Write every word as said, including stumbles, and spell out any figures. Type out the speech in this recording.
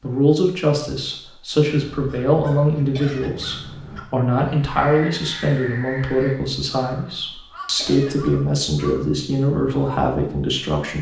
The rules of justice, such as prevail among individuals, are not entirely suspended among political societies. Escape to be a messenger of this universal havoc and destruction.